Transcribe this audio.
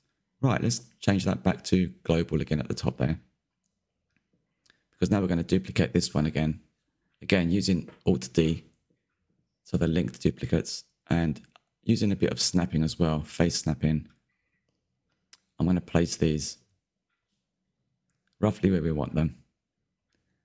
Right, let's change that back to global again at the top there. Because now we're going to duplicate this one again. Again, using Alt-D, so they're linked duplicates, and using a bit of snapping as well, face snapping. I'm going to place these roughly where we want them.